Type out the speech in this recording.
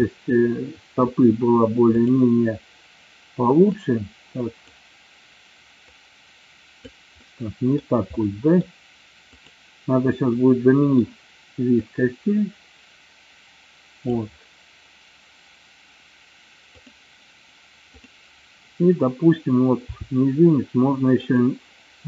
есть стопы была более-менее получше. Так, не так вот, да? Надо сейчас будет заменить вид костей. Вот. И, допустим, вот мизинец можно еще